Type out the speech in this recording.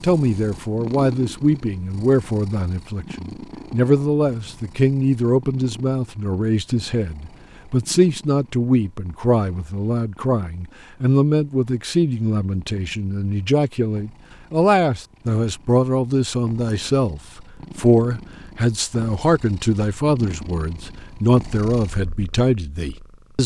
Tell me, therefore, why this weeping, and wherefore thine affliction? Nevertheless the king neither opened his mouth nor raised his head, but ceased not to weep and cry with a loud crying, and lament with exceeding lamentation, and ejaculate, Alas, thou hast brought all this on thyself. For, hadst thou hearkened to thy father's words, naught thereof had betided thee.